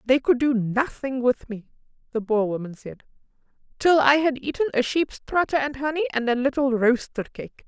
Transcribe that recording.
They could do nothing with me, the Boer woman said, till I had eaten a sheep's trotter and honey and a little roaster cake.